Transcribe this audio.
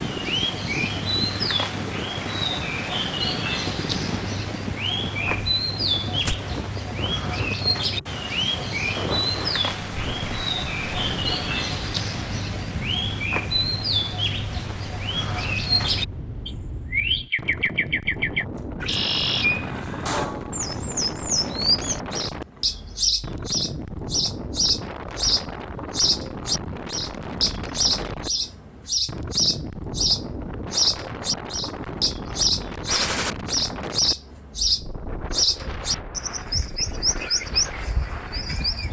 (no speech)